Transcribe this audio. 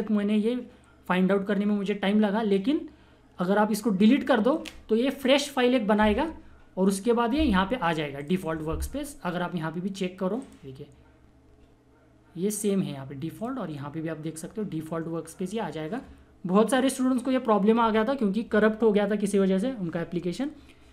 मैंने ये find out करने में मुझे टाइम लगा, लेकिन अगर आप इसको डिलीट कर दो तो ये फ्रेश फाइल एक बनाएगा और उसके बाद ये यहाँ पे आ जाएगा डिफ़ॉल्ट वर्कस्पेस। अगर आप यहाँ पे भी चेक करो, देखिए ये सेम है यहाँ पे डिफ़ॉल्ट, और यहाँ पे भी आप देख सकते हो डिफ़ॉल्ट वर्कस्पेस ये आ जाएगा। बहुत सारे स्टूडेंट्स को ये प्रॉब्लम आ गया था क्योंकि करप्ट हो गया था किसी वजह से उनका एप्लीकेशन,